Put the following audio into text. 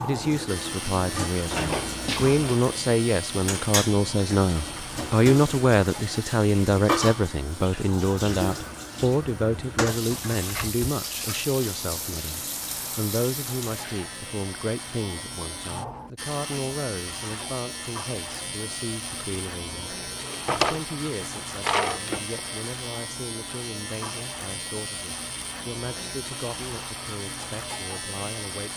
"It is useless," replied Henrietta. "The Queen will not say yes when the Cardinal says no. Are you not aware that this Italian directs everything, both indoors and out? 4 devoted, resolute men can do much, assure yourself, madam. And those of whom I speak performed great things at one time." The Cardinal rose and advanced in haste to receive the Queen of England. "20 years since I saw him, and yet whenever I have seen the King in danger, I have thought of him. Your Majesty forgotten what to expect or reply and await